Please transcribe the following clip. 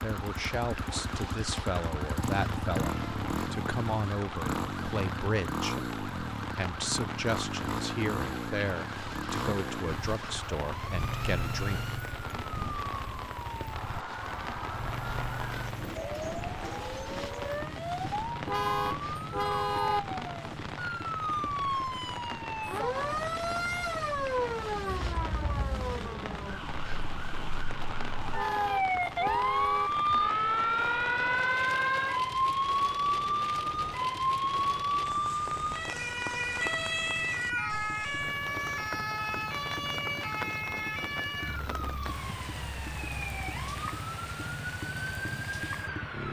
there were shouts to this fellow or that fellow to come on over and play bridge, and suggestions here and there to go to a drugstore and get a drink.